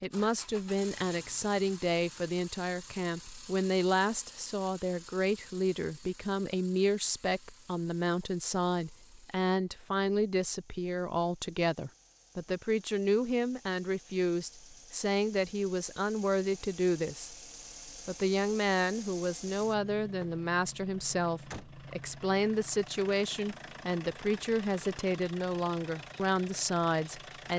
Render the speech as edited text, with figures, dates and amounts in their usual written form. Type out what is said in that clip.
It must have been an exciting day for the entire camp when they last saw their great leader become a mere speck on the mountain side, and finally disappear altogether. But the preacher knew him and refused, saying that he was unworthy to do this. But the young man, who was no other than the Master himself, explained the situation, and the preacher hesitated no longer round the sides, and